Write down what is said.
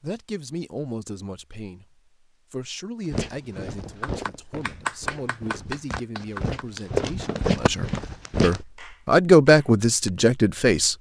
That gives me almost as much pain, for surely it's agonizing to watch the torment of someone who is busy giving me a representation of pleasure. I'd go back with this dejected face.